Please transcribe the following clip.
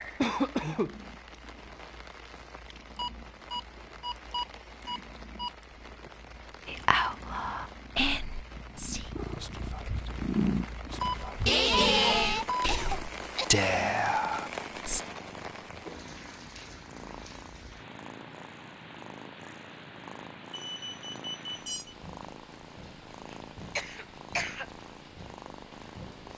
outlaw NC. Der.